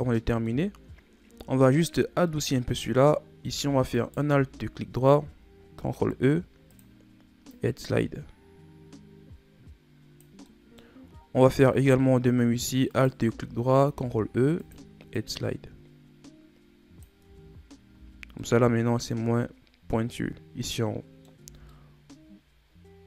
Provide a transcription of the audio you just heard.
on est terminé. On va juste adoucir un peu celui-là. Ici, on va faire un Alt, clic droit, CTRL E, et slide. On va faire également de même ici, Alt, clic droit, CTRL E, et slide. Comme ça, là, maintenant, c'est moins pointu, ici en haut.